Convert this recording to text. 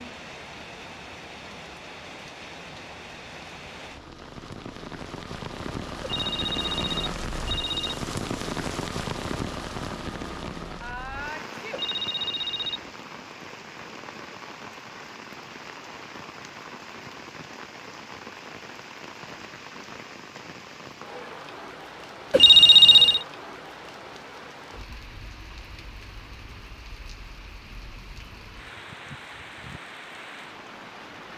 (no speech)